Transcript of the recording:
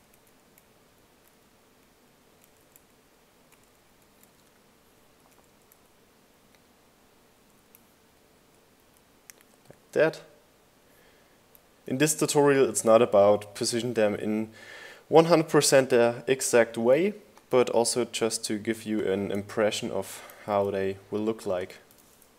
Like that. In this tutorial, it's not about position them in 100% the exact way, but also just to give you an impression of how they will look like.